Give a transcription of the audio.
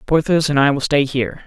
Porthos and I will stay here.